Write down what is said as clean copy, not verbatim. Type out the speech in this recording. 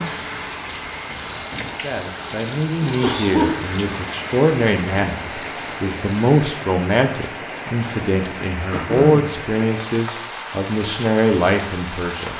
Yes, by meeting me here in this extraordinary manner is the most romantic incident in her whole experiences of missionary life in Persia.